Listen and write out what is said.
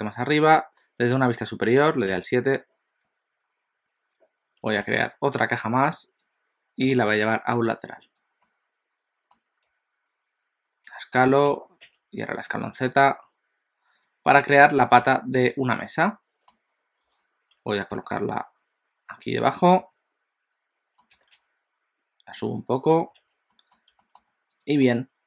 más arriba, desde una vista superior, le doy al 7. Voy a crear otra caja más y la voy a llevar a un lateral. La escalo y ahora la escalo en Z para crear la pata de una mesa. Voy a colocarla aquí debajo. La subo un poco. Y bien,